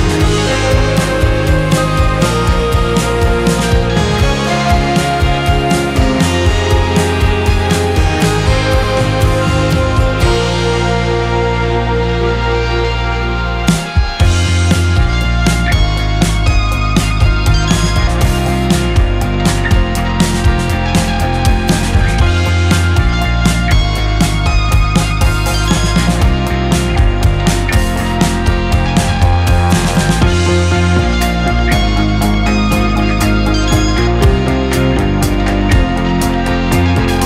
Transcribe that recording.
(no speech)